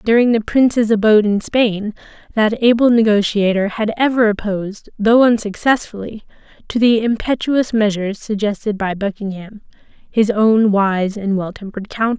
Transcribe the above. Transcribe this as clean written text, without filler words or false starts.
during the prince's abode in Spain, that able negotiator had ever opposed, though unsuccessfully, to the impetuous measures suggested by Buckingham, his own wise and well-tempered counsel.